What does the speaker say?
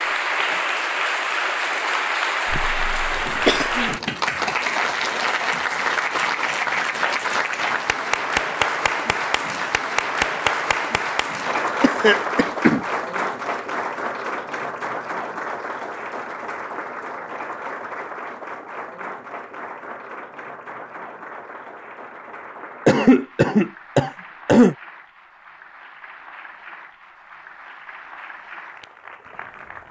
(no speech)